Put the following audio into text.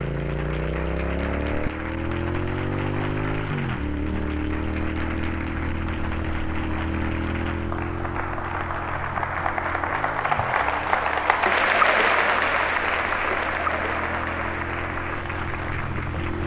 (no speech)